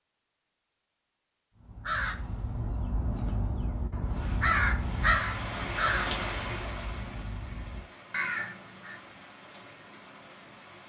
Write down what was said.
(no speech)